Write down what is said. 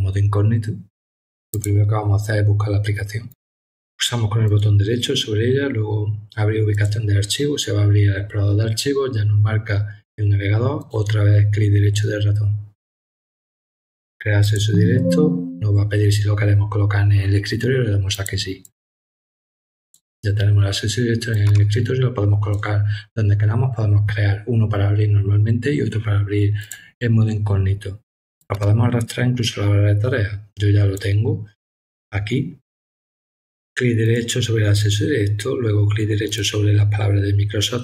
modo incógnito. Lo primero que vamos a hacer es buscar la aplicación. Pulsamos con el botón derecho sobre ella, luego abrir ubicación del archivo, se va a abrir el explorador de archivos, ya nos marca el navegador, otra vez clic derecho del ratón. Crear acceso directo, nos va a pedir si lo queremos colocar en el escritorio, le damos a que sí. Ya tenemos el acceso directo en el escritorio, lo podemos colocar donde queramos, podemos crear uno para abrir normalmente y otro para abrir en modo incógnito. Lo podemos arrastrar incluso a la barra de tareas. Yo ya lo tengo aquí. Clic derecho sobre el acceso directo, luego clic derecho sobre las palabras de Microsoft